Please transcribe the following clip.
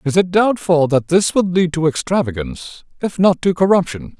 Is it doubtful that this would lead to extravagance, if not to corruption?